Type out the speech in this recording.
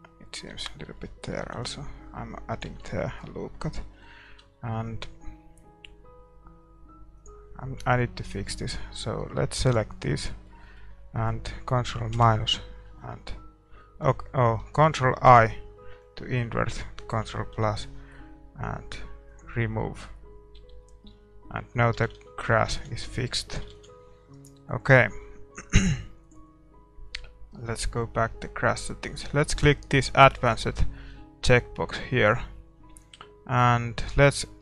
It seems a little bit there also. I'm adding the loop cut, and I need to fix this. So let's select this and Control minus and Control I to invert, Control plus and remove. And now the grass is fixed. Okay. Let's go back to grass settings. Let's click this advanced checkbox here, and let's